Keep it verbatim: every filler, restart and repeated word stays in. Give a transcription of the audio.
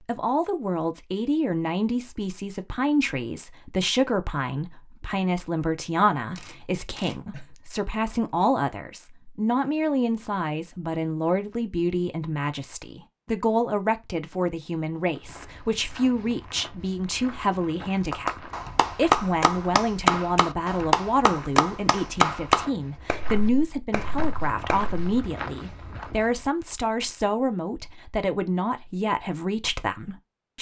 Of all the world's eighty or ninety species of pine trees, the sugar pine, Pinus lambertiana, is king, surpassing all others, not merely in size, but in lordly beauty and majesty. The goal erected for the human race, which few reach, being too heavily handicapped. If when Wellington won the Battle of Waterloo in eighteen fifteen, the news had been telegraphed off immediately, there are some stars so remote that it would not yet have reached them.